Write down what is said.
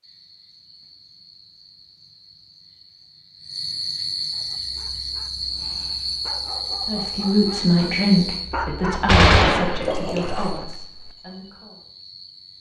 Thirsty roots might drink, but the tongue is subject to your thoughts and cold.